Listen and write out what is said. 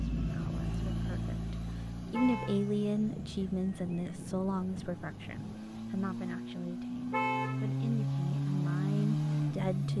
Powers were perfect. Even if alien achievements in this, so long as perfection, had not been actually attained, would indicate a mind dead to